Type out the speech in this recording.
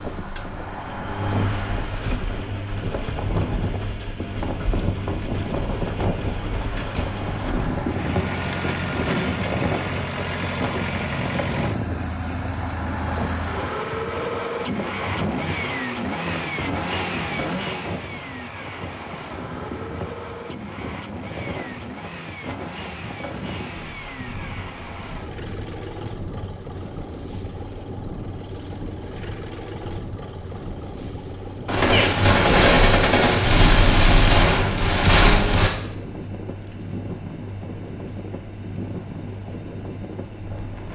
(no speech)